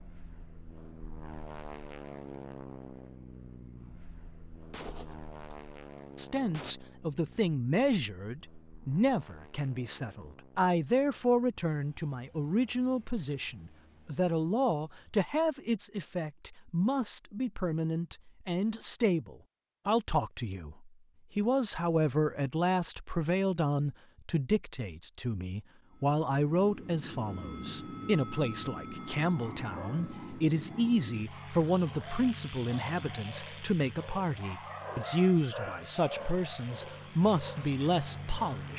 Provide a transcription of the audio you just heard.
Extent of the thing measured never can be settled. I therefore return to my original position that a law, to have its effect, must be permanent and stable. I'll talk to you. He was, however, at last prevailed on to dictate to me, while I wrote as follows. In a place like Campbelltown, it is easy for one of the principal inhabitants to make a party. It's used by such persons must be less polished